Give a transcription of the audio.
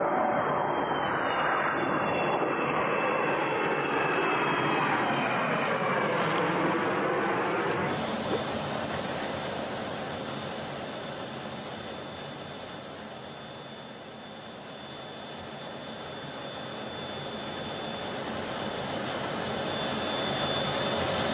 (no speech)